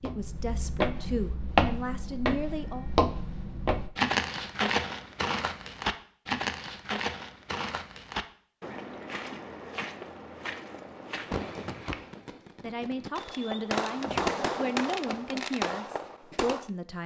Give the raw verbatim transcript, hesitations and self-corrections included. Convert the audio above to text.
It was desperate, too, and lasted nearly all... that I may talk to you under the lime tree, where no one can hear us. For it's in the time